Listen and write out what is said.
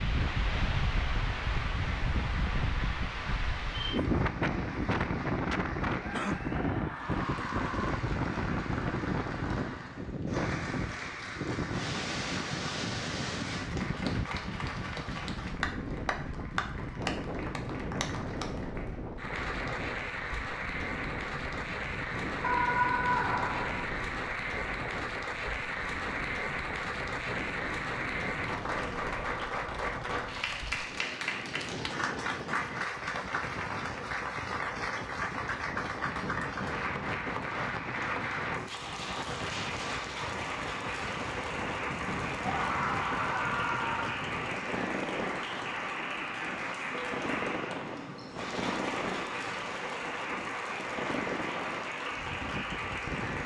(no speech)